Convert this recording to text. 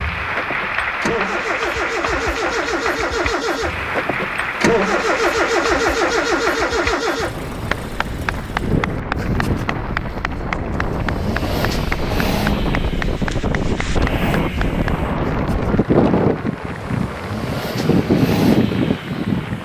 (no speech)